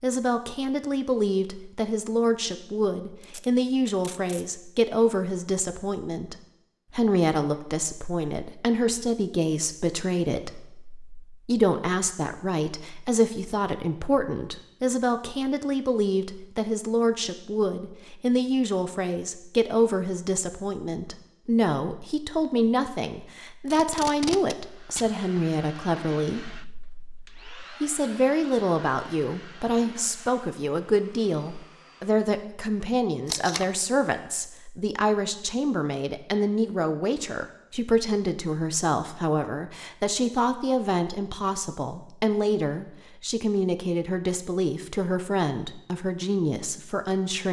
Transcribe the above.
Isabel candidly believed that his lordship would, in the usual phrase, get over his disappointment. Henrietta looked disappointed, and her steady gaze betrayed it. "You don't ask that right, as if you thought it important." Isabel candidly believed that his lordship would, in the usual phrase, get over his disappointment. "No, he told me nothing. That's how I knew it," said Henrietta cleverly. "He said very little about you, but I spoke of you a good deal. They're the companions of their servants, the Irish chambermaid and the Negro waiter." She pretended to herself, however, that she thought the event impossible, and later she communicated her disbelief to her friend of her genius for unshrinking